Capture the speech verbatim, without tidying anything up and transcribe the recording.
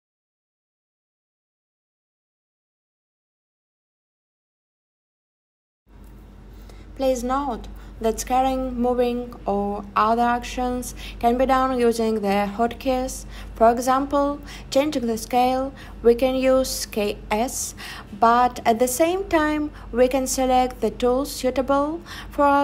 Please note that scaling, moving, or other actions can be done using the hotkeys. For example, changing the scale, we can use K S, but at the same time, we can select the tool suitable for